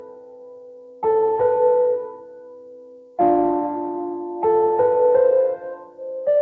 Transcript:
(no speech)